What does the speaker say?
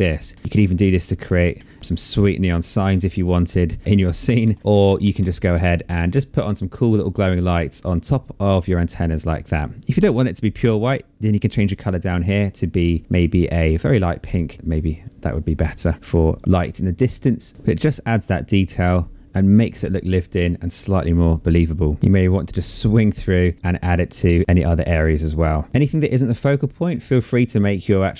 this. You could even do this to create some sweet neon signs if you wanted in your scene, or you can just go ahead and just put on some cool little glowing lights on top of your antennas like that. If you don't want it to be pure white, then you can change the color down here to be maybe a very light pink. Maybe that would be better for light in the distance, but it just adds that detail and makes it look lived in and slightly more believable. You may want to just swing through and add it to any other areas as well. Anything that isn't the focal point, feel free to make your actual